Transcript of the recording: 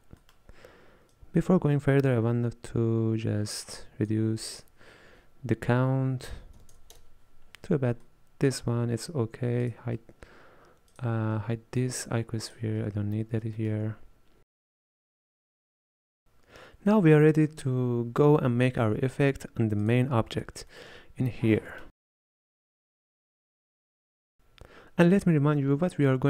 Before going further, I wanted to just reduce the count to about this one. It's okay. Hide this icosphere. I don't need that here. Now we are ready to go and make our effect on the main object in here. And let me remind you what we are going